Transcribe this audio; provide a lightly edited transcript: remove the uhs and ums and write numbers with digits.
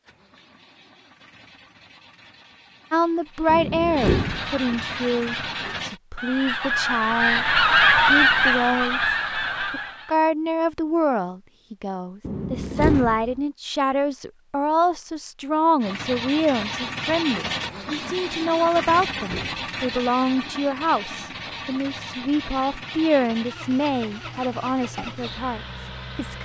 Out in the bright air, putting true, to please the child, he throws. The gardener of the world he goes. The sunlight and its shadows are all so strong and so real and so friendly. You seem to know all about them. They belong to your house, and they sweep all fear and dismay out of honest people's hearts.